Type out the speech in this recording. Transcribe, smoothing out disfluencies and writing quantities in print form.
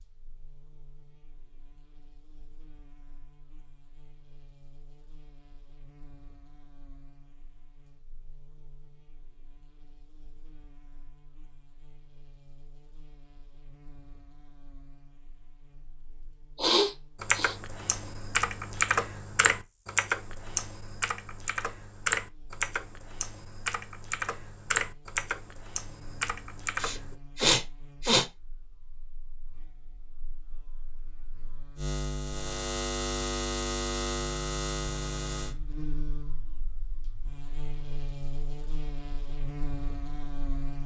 (no speech)